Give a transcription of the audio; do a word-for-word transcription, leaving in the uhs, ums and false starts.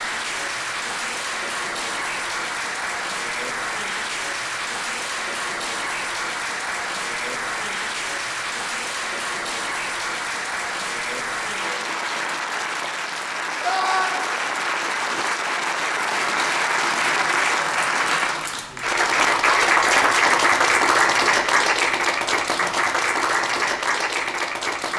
(no speech)